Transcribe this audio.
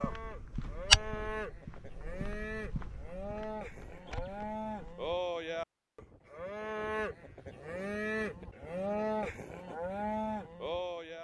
Oh, yeah.